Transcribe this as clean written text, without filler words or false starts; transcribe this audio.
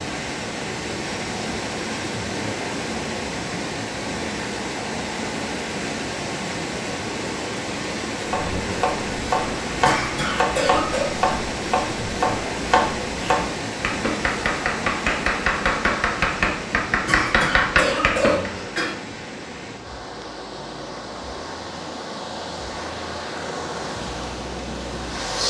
(no speech)